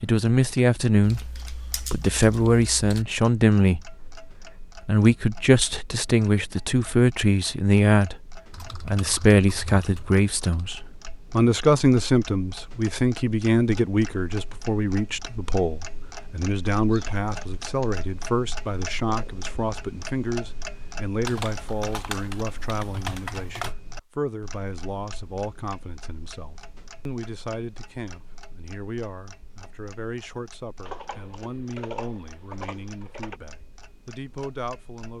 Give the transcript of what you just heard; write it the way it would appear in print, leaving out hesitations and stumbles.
It was a misty afternoon, but the February sun shone dimly, and we could just distinguish the 2 fir trees in the yard and the sparely scattered gravestones. On discussing the symptoms, we think he began to get weaker just before we reached the pole, and then his downward path was accelerated first by the shock of his frostbitten fingers, and later by falls during rough traveling on the glacier, further by his loss of all confidence in himself. Then we decided to camp, and here we are, after a very short supper and 1 meal only remaining in the food bag. The depot doubtful and low